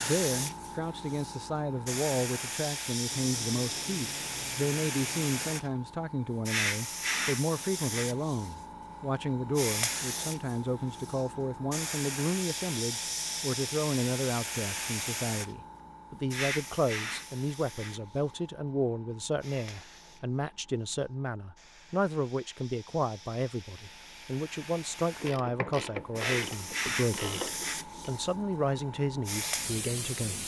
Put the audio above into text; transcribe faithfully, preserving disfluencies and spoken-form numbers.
There, crouched against the side of the wall which attracts and retains the most heat, they may be seen sometimes talking to one another, but more frequently alone, watching the door, which sometimes opens to call forth one from the gloomy assemblage, or to throw in another outcast from society. But these ragged clothes and these weapons are belted and worn with a certain air, and matched in a certain manner, neither of which can be acquired by everybody, and which at once strike the eye of a Cossack or a herdsman joyfully, and suddenly rising to his knees, he again took aim.